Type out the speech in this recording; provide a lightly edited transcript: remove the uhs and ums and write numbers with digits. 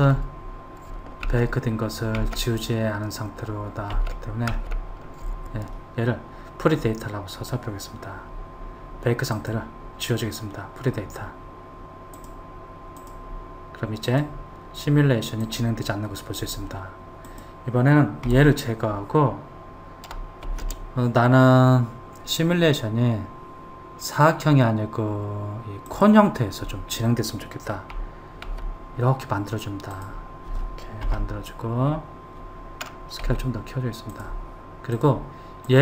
베이크된 것을 지우지 않은 상태로 나왔기 때문에 얘를 프리데이터라고 살펴보겠습니다. 베이크 상태를 지워주겠습니다. 프리데이터. 그럼 이제 시뮬레이션이 진행되지 않는 것을 볼 수 있습니다. 이번에는 얘를 제거하고 나는 시뮬레이션이 사각형이 아니고 이 콘 형태에서 좀 진행됐으면 좋겠다. 이렇게 만들어줍니다. 이렇게 만들어주고 스케일 좀 더 키워주겠습니다. 그리고